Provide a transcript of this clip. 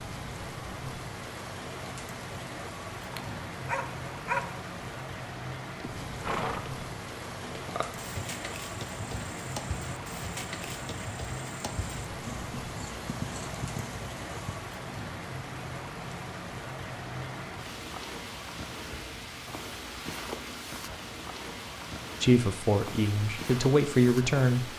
Chief of Fort Eagle, to wait for your return.